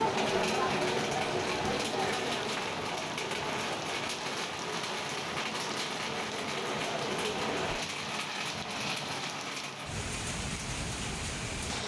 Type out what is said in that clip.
(no speech)